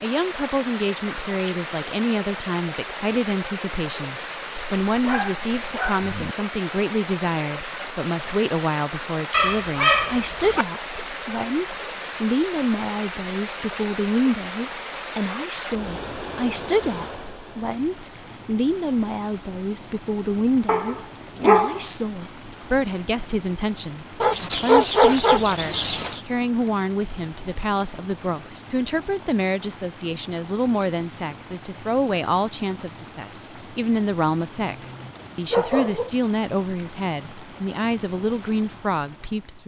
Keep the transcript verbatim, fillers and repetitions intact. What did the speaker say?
A young couple's engagement period is like any other time of excited anticipation, when one has received the promise of something greatly desired, but must wait a while before its delivery. I stood up, went, leaned on my elbows before the window, and I saw. I stood up, went, leaned on my elbows before the window, and I saw. Bird had guessed his intentions, plunged beneath the water, carrying Houarn with him to the palace of the Grosse. To interpret the marriage association as little more than sex is to throw away all chance of success, even in the realm of sex. She threw the steel net over his head, and the eyes of a little green frog peeped through